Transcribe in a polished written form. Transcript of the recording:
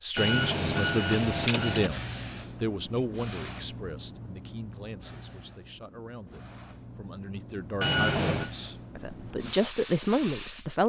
Strange as must have been the scene to them, there was no wonder expressed in the keen glances which they shot around them from underneath their dark eyebrows. But just at this moment, the fellow